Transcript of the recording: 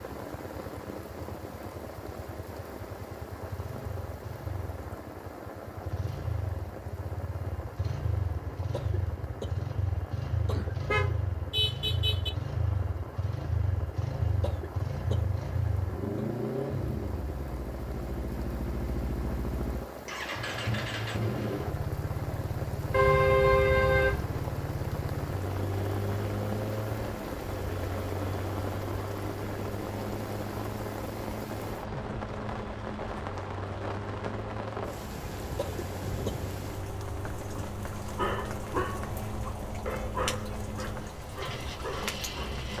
(no speech)